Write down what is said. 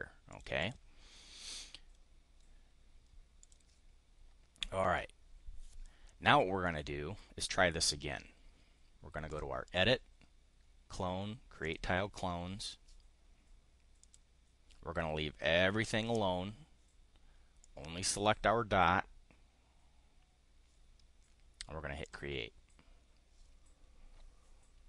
okay? All right. Now what we're going to do is try this again. We're going to go to our Edit, Clone, Create Tile Clones. We're going to leave everything alone. Only select our dot. And we're going to hit Create.